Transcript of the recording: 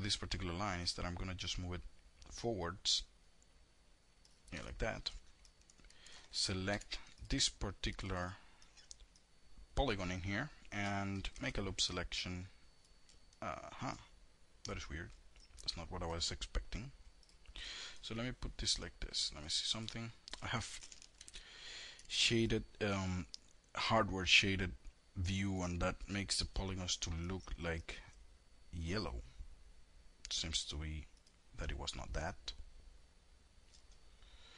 this particular line is that I'm going to just move it forwards, like that. Select this particular polygon in here and make a loop selection. That is weird. That's not what I was expecting. So let me put this like this. Let me see something. I have shaded hardware shaded view, and that makes the polygons to look like yellow. It seems to be that it was not that.